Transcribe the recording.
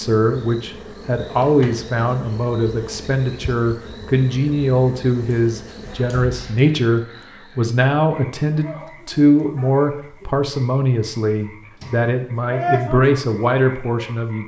which had always found a mode of expenditure congenial to his generous nature, was now attended to more parsimoniously, that it might embrace a wider portion of